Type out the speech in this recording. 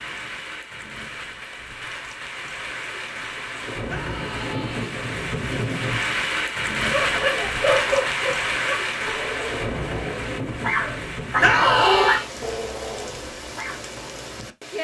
(no speech)